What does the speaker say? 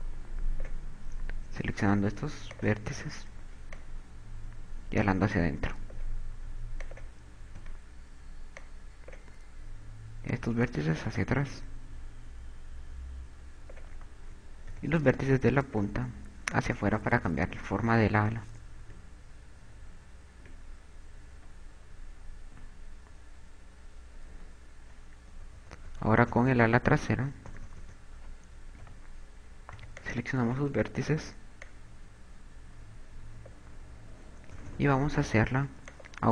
seleccionando estos vértices y jalando hacia adentro. Estos vértices hacia atrás y los vértices de la punta hacia afuera para cambiar la forma de la ala. Ahora con el ala trasera seleccionamos los vértices y vamos a hacerla